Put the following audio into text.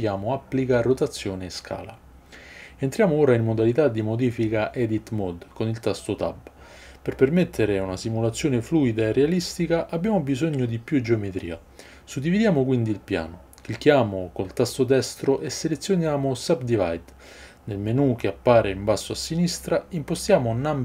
Andiamo applica rotazione e scala. Entriamo ora in modalità di modifica Edit Mode con il tasto Tab. Per permettere una simulazione fluida e realistica abbiamo bisogno di più geometria. Suddividiamo quindi il piano. Clicchiamo col tasto destro e selezioniamo Subdivide. Nel menu che appare in basso a sinistra impostiamo Number